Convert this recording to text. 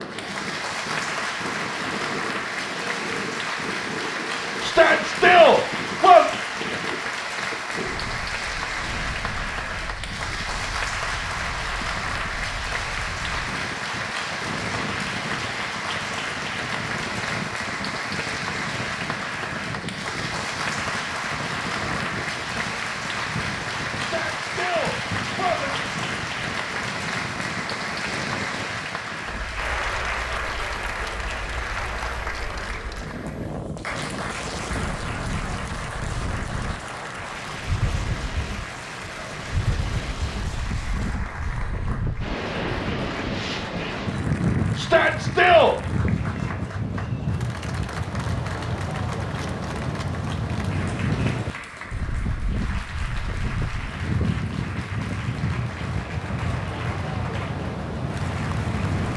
Stand still! One! Stand still!